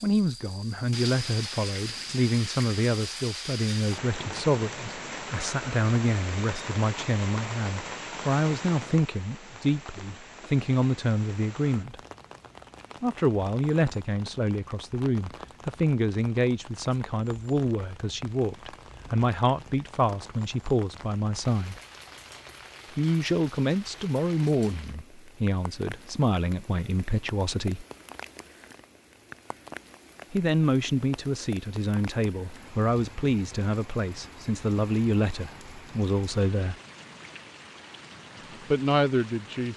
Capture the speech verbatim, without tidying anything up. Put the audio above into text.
When he was gone, and Yoletta had followed, leaving some of the others still studying those wretched sovereigns, I sat down again and rested my chin on my hand, for I was now thinking, deeply, thinking on the terms of the agreement. After a while, Yoletta came slowly across the room, her fingers engaged with some kind of wool work as she walked, and my heart beat fast when she paused by my side. "You shall commence tomorrow morning," he answered, smiling at my impetuosity. He then motioned me to a seat at his own table, where I was pleased to have a place, since the lovely Yoletta was also there. But neither did she.